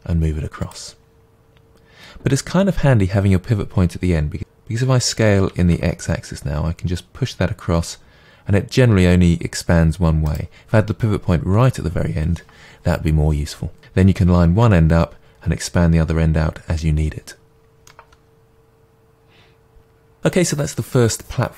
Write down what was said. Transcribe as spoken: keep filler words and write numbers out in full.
and move it across. But it's kind of handy having your pivot point at the end, because if I scale in the x-axis now, I can just push that across and it generally only expands one way. If I had the pivot point right at the very end, that would be more useful. Then you can line one end up and expand the other end out as you need it. Okay, so that's the first platform